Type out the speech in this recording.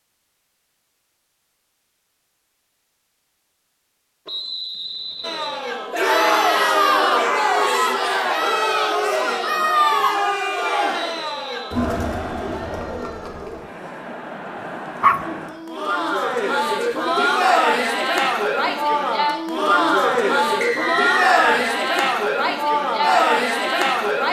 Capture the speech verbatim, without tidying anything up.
(no speech)